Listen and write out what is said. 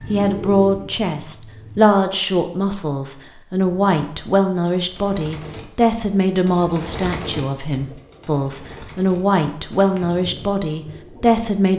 He had a broad chest, large short muscles, and a white, well-nourished body. Death had made a marble statue of him. Death had made